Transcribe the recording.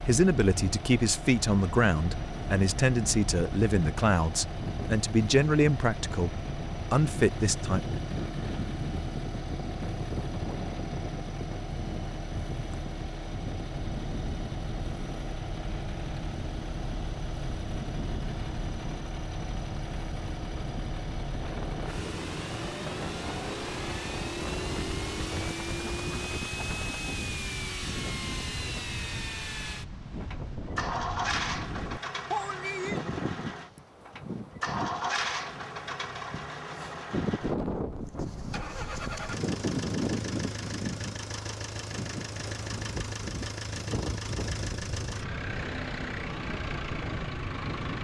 His inability to keep his feet on the ground and his tendency to live in the clouds and to be generally impractical unfit this type.